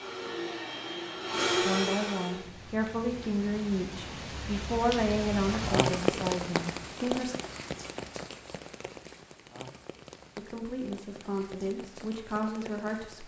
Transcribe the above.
one by one, carefully fingering each, before laying it on the table beside him. Fingers with completeness of confidence, which causes her heart to